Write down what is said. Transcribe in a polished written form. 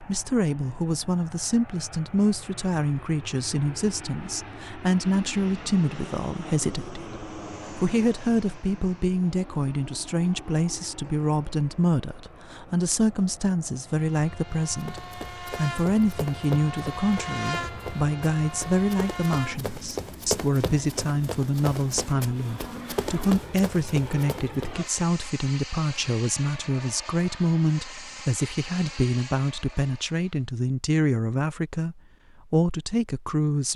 Mr. Abel, who was one of the simplest and most retiring creatures in existence, and naturally timid withal, hesitated, for he had heard of people being decoyed into strange places to be robbed and murdered, under circumstances very like the present, and for anything he knew to the contrary, by guides very like the Martians. It were a busy time for the Nubbles family, to whom everything connected with Kit's outfit and departure was matter of as great moment as if he had been about to penetrate into the interior of Africa, or to take a cruise